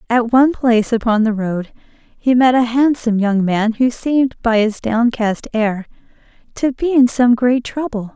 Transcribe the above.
At one place upon the road, he met a handsome young man who seemed, by his downcast air, to be in some great trouble.